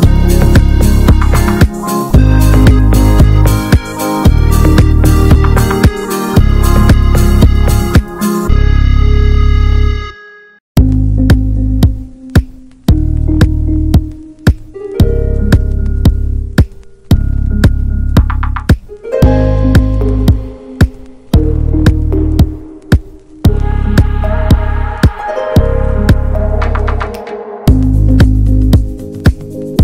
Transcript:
(no speech)